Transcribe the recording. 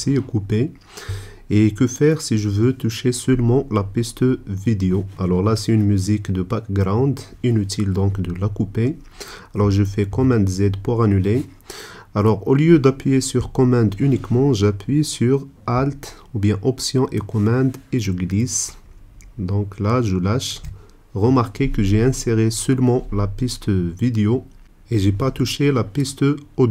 couper. Et que faire si je veux toucher seulement la piste vidéo? Alors là, c'est une musique de background, inutile donc de la couper. Alors je fais Command Z pour annuler. Alors au lieu d'appuyer sur Command uniquement, j'appuie sur Alt ou bien Option et Command et je glisse. Donc là, je lâche. Remarquez que j'ai inséré seulement la piste vidéo et j'ai pas touché la piste audio.